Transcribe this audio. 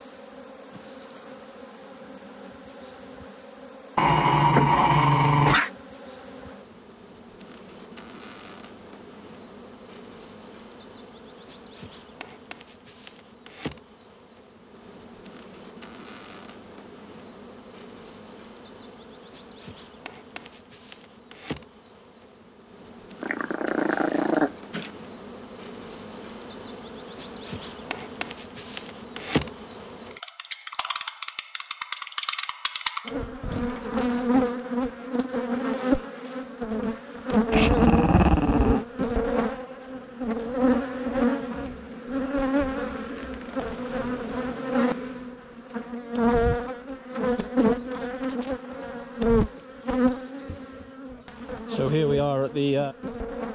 So here we are at the